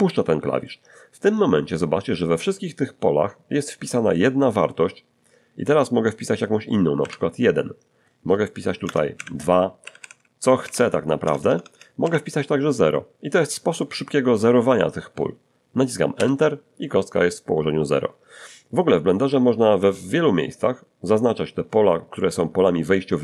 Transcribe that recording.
wpuszczę ten klawisz. W tym momencie zobaczcie, że we wszystkich tych polach jest wpisana jedna wartość i teraz mogę wpisać jakąś inną, na przykład 1. Mogę wpisać tutaj 2, co chcę tak naprawdę. Mogę wpisać także 0 i to jest sposób szybkiego zerowania tych pól. Naciskam Enter i kostka jest w położeniu 0. W ogóle w Blenderze można we wielu miejscach zaznaczać te pola, które są polami wejściowymi.